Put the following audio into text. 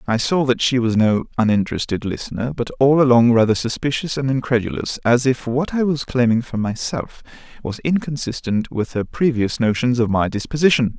I saw that she was no uninterested listener, but all along rather suspicious and incredulous, as if what I was claiming for myself was inconsistent with her previous notions of my disposition.